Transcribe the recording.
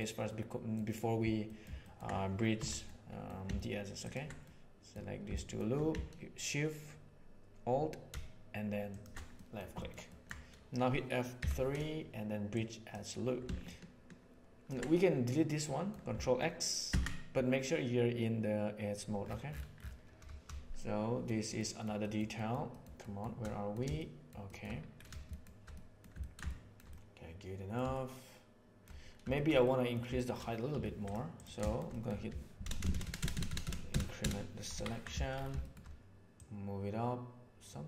first before we bridge the edges. Okay, select these two loop, shift alt and then left click. Now hit F3 and then bridge edge loop. We can delete this one, Control X, but make sure you're in the edge mode. Okay, so this is another detail. Come on, where are we? Okay, good enough. Maybe I want to increase the height a little bit more, so I'm gonna hit increment the selection, move it up